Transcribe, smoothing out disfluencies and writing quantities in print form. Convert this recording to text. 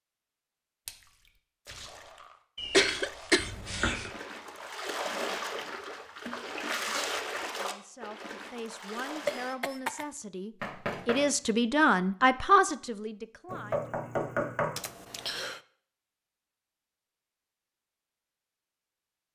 Oneself to face one terrible necessity, it is to be done. I positively decline.